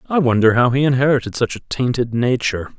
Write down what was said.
I wonder how he inherited such a tainted nature.